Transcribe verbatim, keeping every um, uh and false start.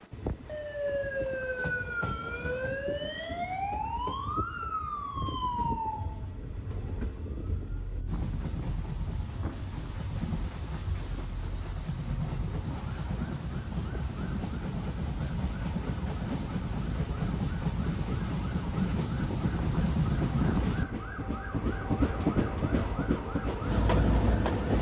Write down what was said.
(no speech)